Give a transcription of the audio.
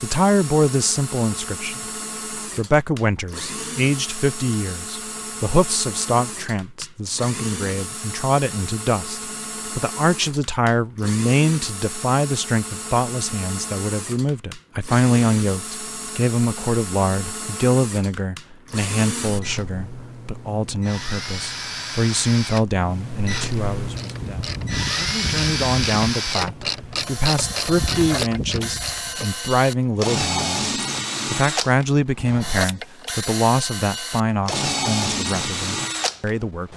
The tire bore this simple inscription: Rebecca Winters, aged 50 years. The hoofs of stock tramped the sunken grave and trod it into dust, but the arch of the tire remained to defy the strength of thoughtless hands that would have removed it. I finally unyoked, gave him a quart of lard, a gill of vinegar, and a handful of sugar, but all to no purpose, for he soon fell down, and in 2 hours was dead. As we journeyed on down the Platte, we passed thrifty ranches and thriving little towns. The fact gradually became apparent that the loss of that fine ox was almost irreparable. Carry the work